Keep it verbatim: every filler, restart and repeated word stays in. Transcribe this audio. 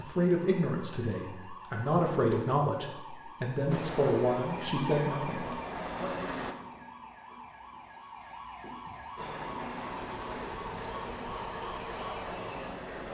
afraid of ignorance today. I'm not afraid of knowledge." And then for a while she said nothing.